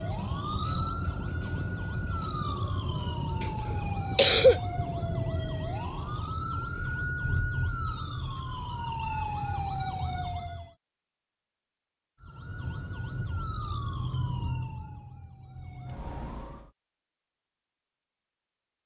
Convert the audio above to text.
(no speech)